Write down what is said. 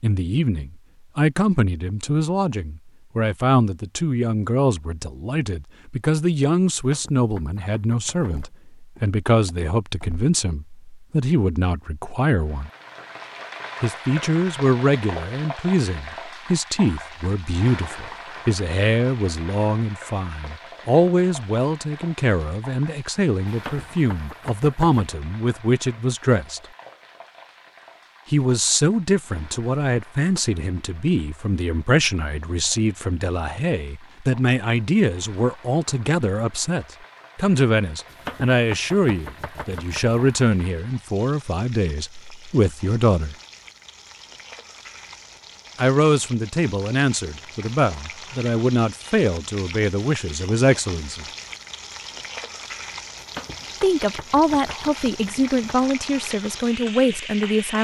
In the evening, I accompanied him to his lodging, where I found that the 2 young girls were delighted because the young Swiss nobleman had no servant, and because they hoped to convince him that he would not require one. His features were regular and pleasing. His teeth were beautiful. His hair was long and fine, always well taken care of and exhaling the perfume of the pomatum with which it was dressed. He was so different to what I had fancied him to be from the impression I had received from De la Haye that my ideas were altogether upset. Come to Venice, and I assure you that you shall return here in 4 or 5 days with your daughter. I rose from the table and answered, with a bow, that I would not fail to obey the wishes of His Excellency. Think of all that healthy, exuberant volunteer service going to waste under the asylum